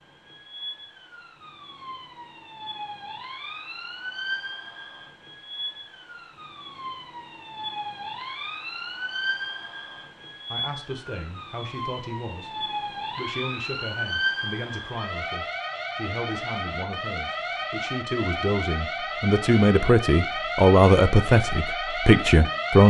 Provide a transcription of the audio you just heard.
I asked Justine how she thought he was, but she only shook her head and began to cry a little. She held his hand in one of hers, but she too was dozing, and the two made a pretty, or rather a pathetic, picture thrown